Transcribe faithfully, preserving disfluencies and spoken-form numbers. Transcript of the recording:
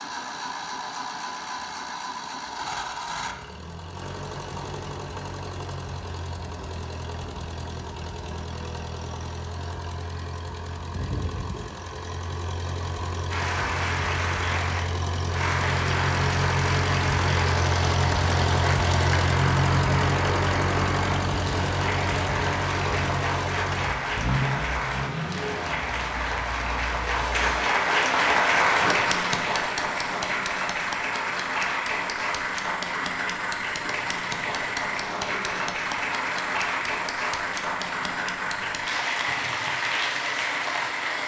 (no speech)